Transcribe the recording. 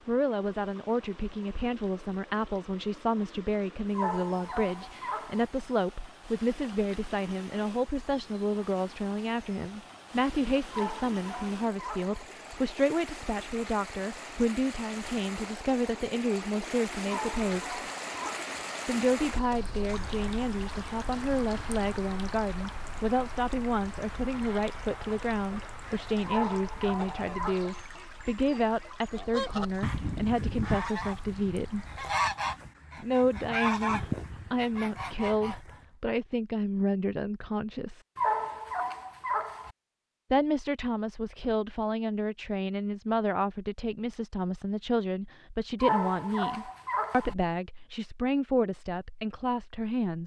Marilla was out in the orchard picking a handful of summer apples when she saw Mr. Barry coming over the log bridge, and up the slope, with Mrs. Barry beside him and a whole procession of little girls trailing after him. Matthew, hastily summoned from the harvest field, was straightway dispatched for the doctor, who in due time came to discover that the injury was more serious than they had supposed. Then Josie Pye dared Jane Andrews to hop on her left leg around the garden, without stopping once or putting her right foot to the ground, which Jane Andrews gamely tried to do, but gave out at the third corner, and had to confess herself defeated. "No, Diana, I am not killed, but I think I am rendered unconscious." Then Mr. Thomas was killed falling under a train, and his mother offered to take Mrs. Thomas and the children, but she didn't want me. Carpet bag, she sprang forward a step and clasped her hands.